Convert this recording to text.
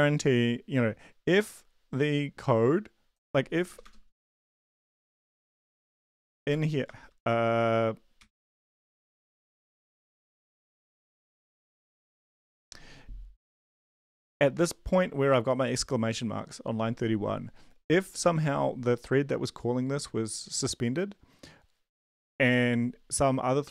guarantee, you know, if the code, like if in here, at this point where I've got my exclamation marks on line 31, if somehow the thread that was calling this was suspended and some other